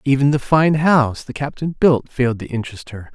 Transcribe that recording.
Even the fine house the captain built failed to interest her.